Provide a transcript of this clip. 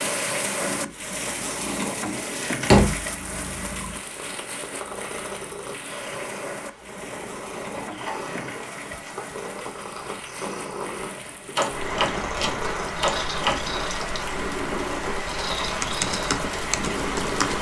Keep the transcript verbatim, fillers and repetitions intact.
(no speech)